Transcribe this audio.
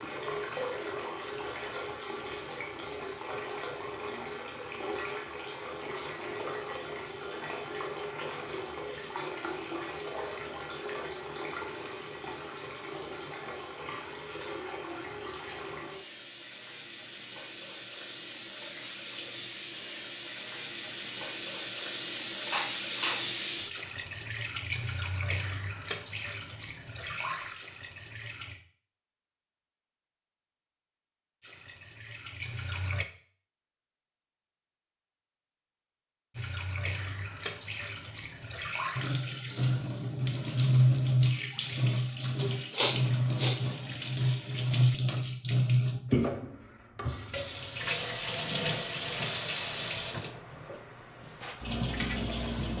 (no speech)